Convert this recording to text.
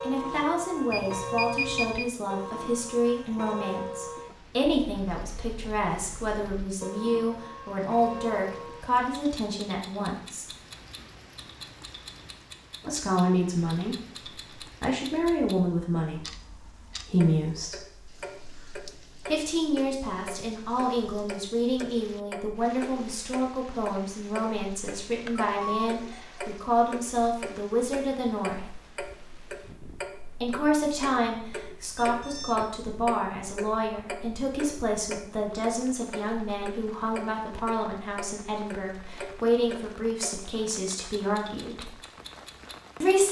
In 1,000 ways, Walter showed his love of history and romance. Anything that was picturesque, whether it was a view or an old dirk, caught his attention at once. A scholar needs money. I should marry a woman with money, he mused. 15 years passed, and all England was reading eagerly the wonderful historical poems and romances written by a man who called himself the Wizard of the North. In course of time, Scott was called to the bar as a lawyer and took his place with the dozens of young men who hung about the Parliament House in Edinburgh, waiting for briefs of cases to be argued. Every